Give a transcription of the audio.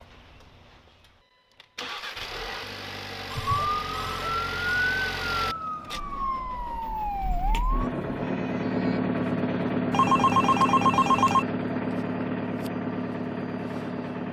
(no speech)